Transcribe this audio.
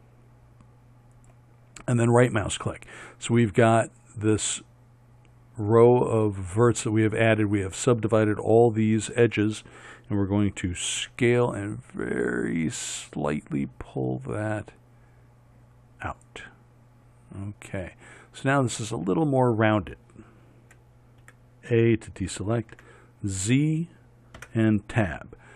and then right mouse click. So we've got this row of verts that we have added. We have subdivided all these edges, and we're going to scale and very slightly pull that out. Okay, so now this is a little more rounded. A to deselect, Z and tab.